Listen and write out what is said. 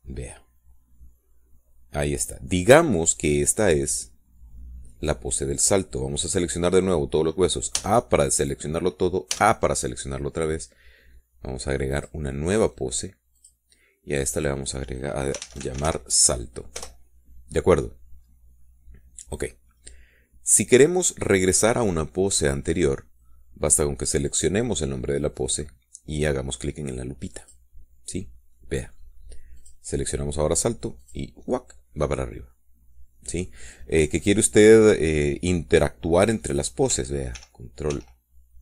Vea. Ahí está. Digamos que esta es la pose del salto. Vamos a seleccionar de nuevo todos los huesos. A para seleccionarlo todo. A para seleccionarlo otra vez. Vamos a agregar una nueva pose. Y a esta le vamos a llamar salto. ¿De acuerdo? Ok. Si queremos regresar a una pose anterior, basta con que seleccionemos el nombre de la pose y hagamos clic en la lupita. ¿Sí? Vea. Seleccionamos ahora salto y ¡guac! Va para arriba. ¿Sí? ¿Qué quiere usted interactuar entre las poses? Vea. Control